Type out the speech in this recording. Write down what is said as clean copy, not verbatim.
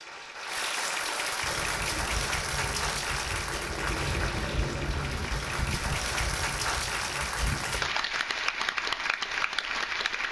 (no speech)